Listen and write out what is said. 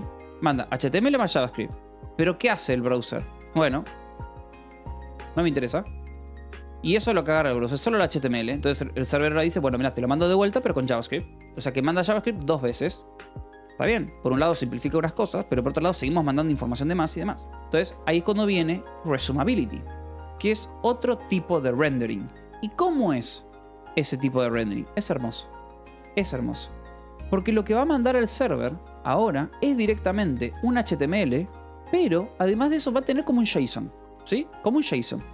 Manda HTML más JavaScript. ¿Pero qué hace el browser? Bueno, no me interesa. Y eso es lo que agarra el browser, solo el HTML. Entonces el server ahora dice, bueno, mira, te lo mando de vuelta, pero con JavaScript. O sea que manda JavaScript 2 veces. Está bien, por un lado simplifica unas cosas, pero por otro lado seguimos mandando información de más y demás. Entonces ahí es cuando viene Resumability, que es otro tipo de rendering. ¿Y cómo es ese tipo de rendering? Es hermoso. Es hermoso. Porque lo que va a mandar el server ahora es directamente un HTML, pero además de eso va a tener como un JSON. ¿Sí? Como un JSON.